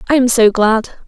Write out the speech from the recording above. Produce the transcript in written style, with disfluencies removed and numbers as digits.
I am so glad.